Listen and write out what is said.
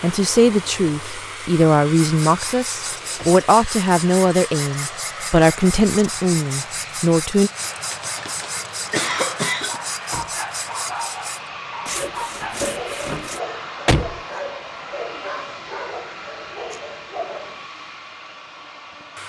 And to say the truth, either our reason mocks us, or it ought to have no other aim, but our contentment only, nor to